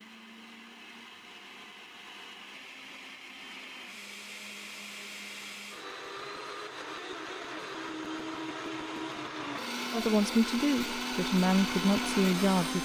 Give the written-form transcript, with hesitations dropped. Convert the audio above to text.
Father wants me to do. But a man could not see a yard